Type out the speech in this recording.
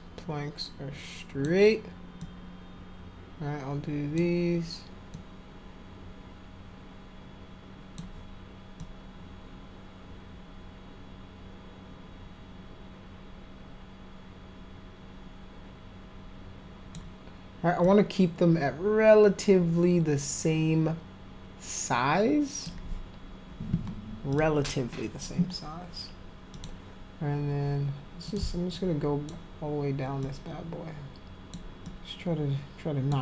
Planks are straight. Alright, I'll do these. Alright, I want to keep them at relatively the same size. Relatively the same size. And then I'm just gonna go all the way down this bad boy. Just try to knock